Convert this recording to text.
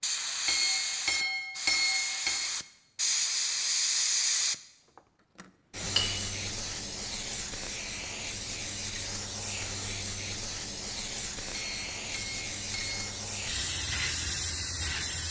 (no speech)